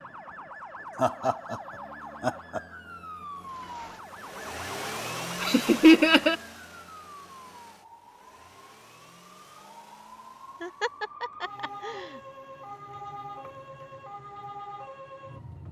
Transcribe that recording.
(no speech)